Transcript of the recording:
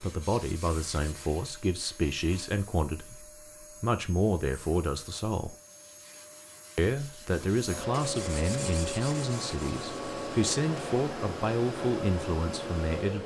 But the body, by the same force, gives species and quantity. Much more, therefore, does the soul. That there is a class of men in towns and cities who send forth a baleful influence from their